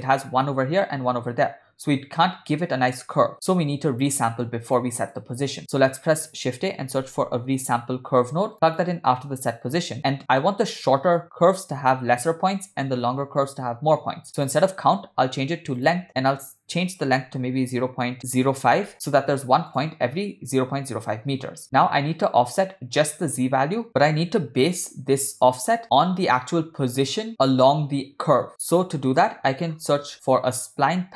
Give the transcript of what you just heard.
It has one over here and one over there. So we can't give it a nice curve. So we need to resample before we set the position. So let's press Shift A and search for a resample curve node. Plug that in after the set position. And I want the shorter curves to have lesser points and the longer curves to have more points. So instead of count, I'll change it to length, and I'll change the length to maybe 0.05 so that there's 1 point every 0.05 meters. Now I need to offset just the Z value, but I need to base this offset on the actual position along the curve. So to do that, I can search for a spline